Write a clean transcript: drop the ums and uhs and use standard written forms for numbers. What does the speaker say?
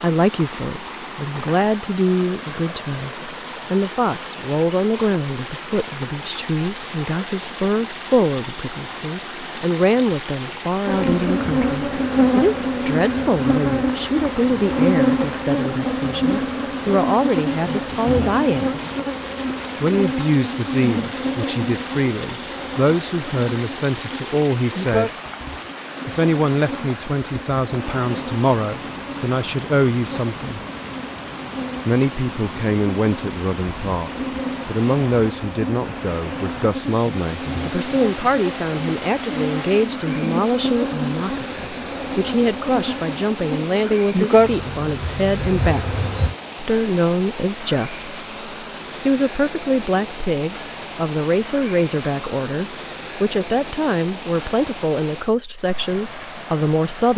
I like you for it, but I'm glad to do you a good turn." And the Fox rolled on the ground at the foot of the beech trees, and got his fur full of the prickly fruits, and ran with them far out into the country. "It is dreadful how you shoot up into the air," he said in vexation. "You are already half as tall as I am." When he abused the Demon, which he did freely, those who heard him assented to all he said. "If anyone left me 20,000 tomorrow, then I should owe you something." Many people came and went at Rutland Park, but among those who did not go was Gus Mildmay. The pursuing party found him actively engaged in demolishing a moccasin, which he had crushed by jumping and landing with his feet upon its head and back, known as Jeff. He was a perfectly black pig of the racer razorback order, which at that time were plentiful in the coast sections of the more southern